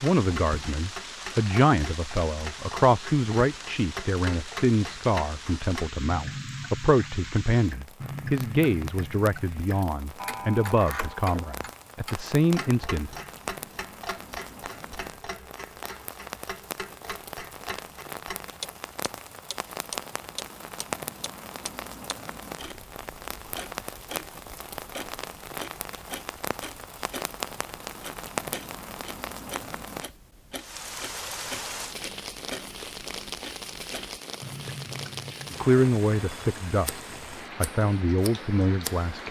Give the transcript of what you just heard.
One of the guardsmen, a giant of a fellow, across whose right cheek there ran a thin scar from temple to mouth, approached his companion. His gaze was directed beyond and above his comrade. At the same instant, clearing away the thick dust, I found the old familiar glass